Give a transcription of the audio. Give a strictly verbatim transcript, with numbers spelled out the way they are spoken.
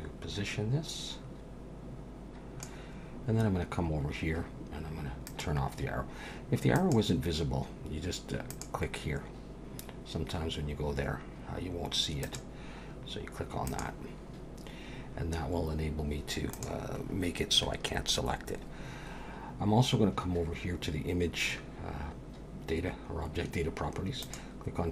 Position this, and then I'm going to come over here and I'm going to turn off the arrow. If the arrow isn't visible, you just uh, click here. Sometimes when you go there, uh, you won't see it, so you click on that, and that will enable me to uh, make it so I can't select it. I'm also going to come over here to the image uh, data or object data properties, click on